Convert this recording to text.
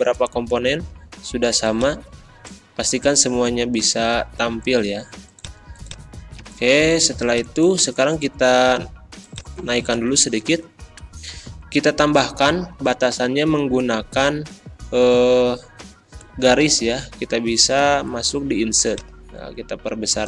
beberapa komponen sudah sama, pastikan semuanya bisa tampil ya. Oke, setelah itu sekarang kita naikkan dulu sedikit. Kita tambahkan batasannya menggunakan garis ya. Kita bisa masuk di insert. Nah, kita perbesar